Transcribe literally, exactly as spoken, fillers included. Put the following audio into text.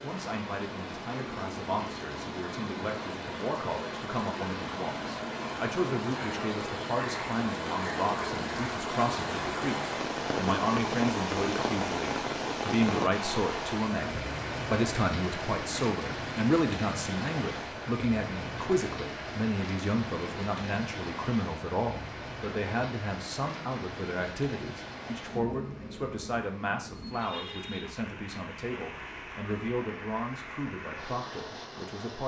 Once I invited an entire class of officers who were attending lectures at the War College to come up one of these walls. I chose the route which gave us the hardest climbing along the rocks and the deepest crossings of the creek, and my army friends enjoyed it hugely. Being the right sort to a man. By this time he was quite sober, and really did not seem angry, looking at me quizzically. Many of these young fellows were not naturally criminals at all, but they had to have some outlet for their activities. Reached forward, swept aside a mass of flowers which made a centerpiece on the table, and revealed a bronze cougar by Proctor, which was a part